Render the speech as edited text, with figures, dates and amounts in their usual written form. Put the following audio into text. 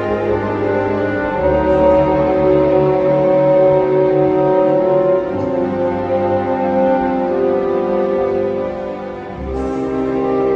(no speech)